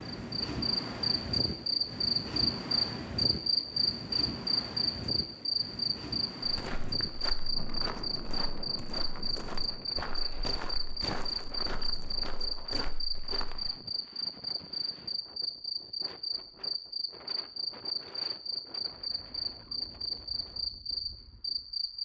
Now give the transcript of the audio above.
(no speech)